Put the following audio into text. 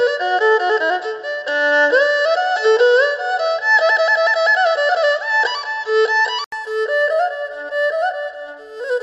(no speech)